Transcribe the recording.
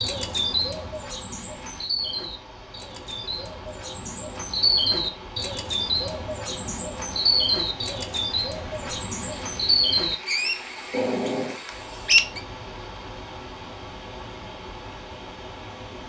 (no speech)